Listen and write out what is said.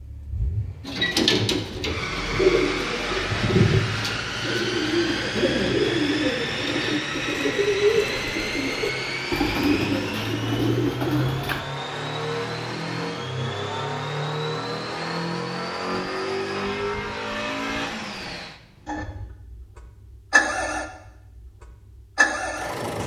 (no speech)